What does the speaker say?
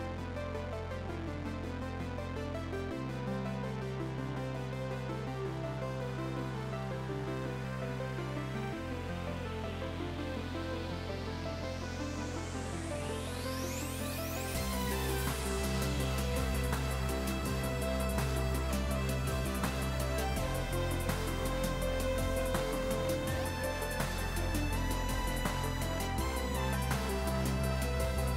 (no speech)